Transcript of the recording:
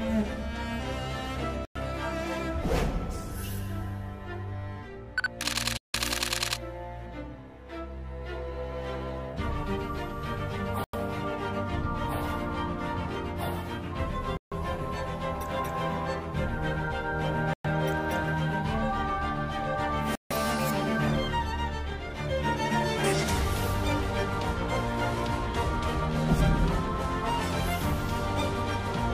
(no speech)